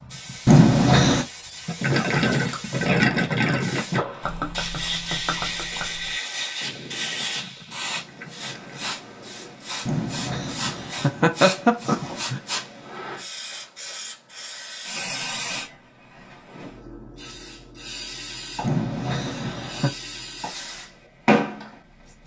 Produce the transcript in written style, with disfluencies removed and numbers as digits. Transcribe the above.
(no speech)